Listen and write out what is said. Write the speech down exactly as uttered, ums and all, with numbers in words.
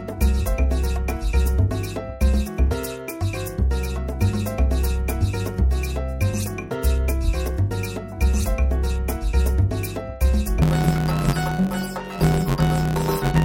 (no speech)